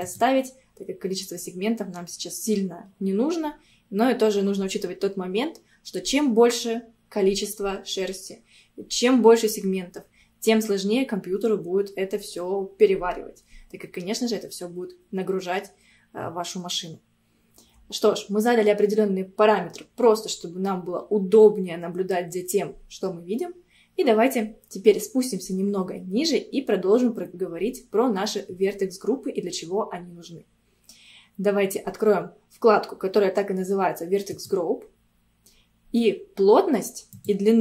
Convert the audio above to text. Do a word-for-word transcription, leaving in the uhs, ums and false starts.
ставить, так как количество сегментов нам сейчас сильно не нужно, но и тоже нужно учитывать тот момент, что чем больше количество шерсти, чем больше сегментов, тем сложнее компьютеру будет это все переваривать, так как, конечно же, это все будет нагружать а, вашу машину. Что ж, мы задали определенные параметры, просто чтобы нам было удобнее наблюдать за тем, что мы видим. И давайте теперь спустимся немного ниже и продолжим говорить про наши Vertex-группы и для чего они нужны. Давайте откроем вкладку, которая так и называется Vertex Group. И плотность и длина